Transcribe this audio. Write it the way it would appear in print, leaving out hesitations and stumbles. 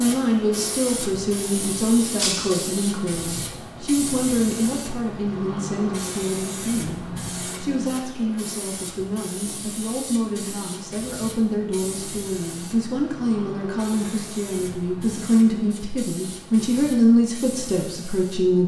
mind was still pursuing its own sad course of inquiry. She was wondering in what part of England Sandy's story came. She was asking herself if the nuns at the old moated house ever opened their doors to women, whose one claim on their common Christianity was the claim to be pitied, when she heard Lindley's footsteps approaching the